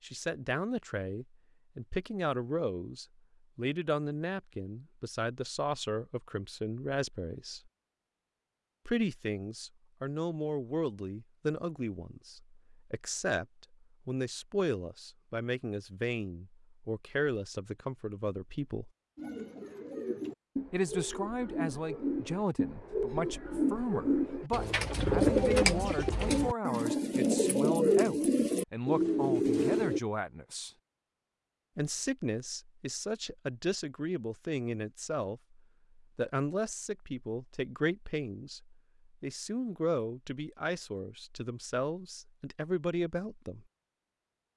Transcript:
She set down the tray and, picking out a rose, laid it on the napkin beside the saucer of crimson raspberries. Pretty things are no more worldly than ugly ones, except when they spoil us by making us vain or careless of the comfort of other people. It is described as like gelatin, but much firmer. But having been in water 24 hours, it swelled out and looked altogether gelatinous. And sickness is such a disagreeable thing in itself that unless sick people take great pains, they soon grow to be eyesores to themselves and everybody about them.